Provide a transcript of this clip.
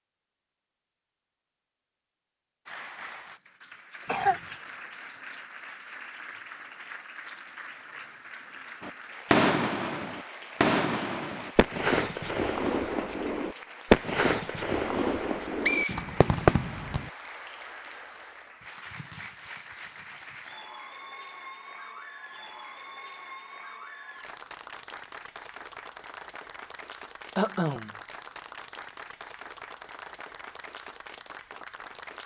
(no speech)